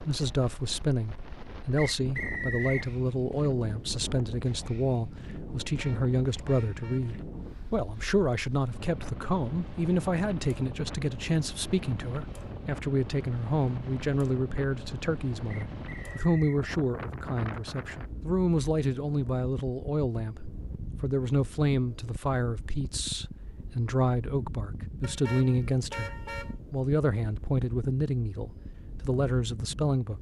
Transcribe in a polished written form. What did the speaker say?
Mrs. Duff was spinning, and Elsie, by the light of a little oil lamp suspended against the wall, was teaching her youngest brother to read. Well, I'm sure I should not have kept the comb, even if I had taken it just to get a chance of speaking to her. After we had taken her home, we generally repaired to Turkey's mother, with whom we were sure of a kind reception. The room was lighted only by a little oil lamp, for there was no flame to the fire of peats and dried oak bark, who stood leaning against her, while the other hand pointed with a knitting needle to the letters of the spelling book